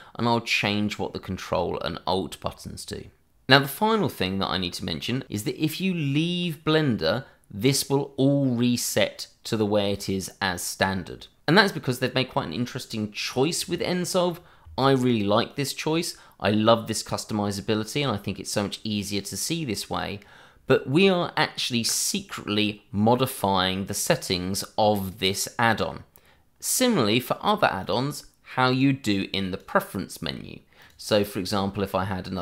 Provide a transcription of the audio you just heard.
and I'll change what the Control and Alt buttons do. Now the final thing that I need to mention is that if you leave Blender, this will all reset to the way it is as standard. And that's because they've made quite an interesting choice with NSolve. I really like this choice. I love this customizability and I think it's so much easier to see this way. But we are actually secretly modifying the settings of this add-on. Similarly for other add-ons, how you do in the preference menu. So for example, if I had another